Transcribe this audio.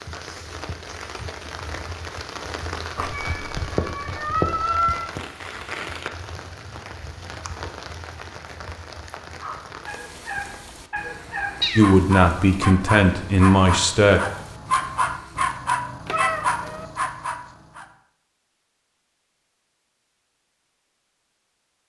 You would not be content in my stead.